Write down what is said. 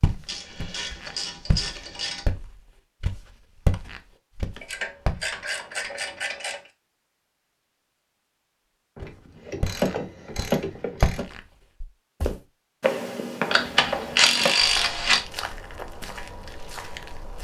(no speech)